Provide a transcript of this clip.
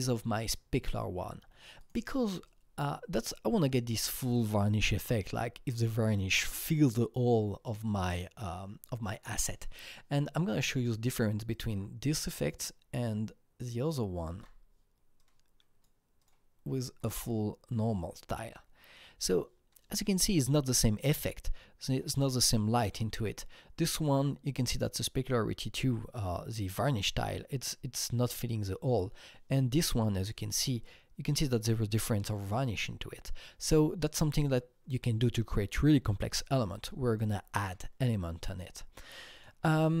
of my specular one, because I want to get this full varnish effect, like if the varnish fills the whole of my asset. And I'm going to show you the difference between this effect and the other one with a full normal style. So as you can see, it's not the same effect, so it's not the same light into it. This one, you can see that the specularity to the varnish style, it's not filling the hole. And this one, as you can see that there is a difference of varnish into it. So that's something that you can do to create really complex element. We're gonna add element on it.